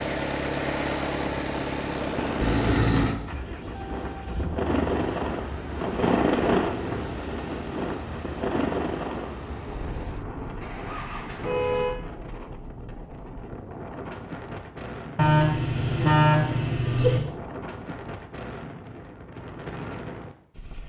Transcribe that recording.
(no speech)